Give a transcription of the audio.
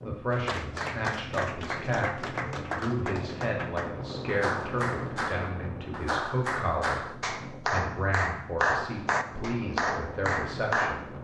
The freshman snatched up his cap and drew his head like a scared turtle down into his coat collar and ran for a seat, pleased with their reception.